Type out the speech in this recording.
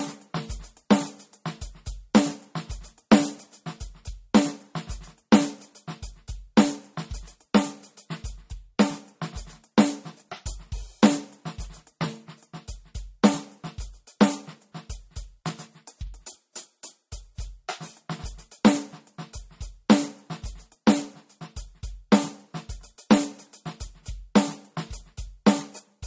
(no speech)